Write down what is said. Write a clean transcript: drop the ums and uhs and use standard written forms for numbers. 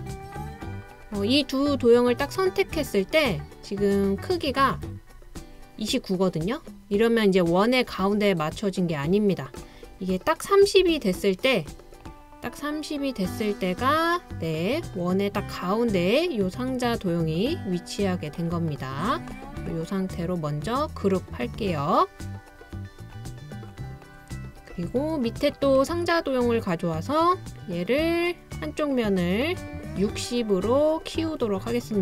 이 두 도형을 딱 선택했을 때 지금 크기가 29거든요. 이러면 이제 원의 가운데에 맞춰진 게 아닙니다. 이게 딱 30이 됐을 때가 네, 원의 딱 가운데에 이 상자 도형이 위치하게 된 겁니다. 이 상태로 먼저 그룹 할게요. 그리고 밑에 또 상자 도형을 가져와서 얘를 한쪽 면을 60으로 키우도록 하겠습니다.